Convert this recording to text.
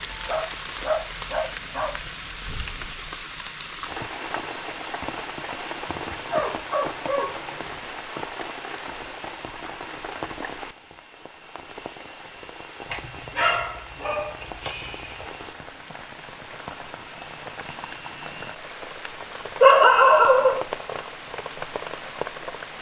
(no speech)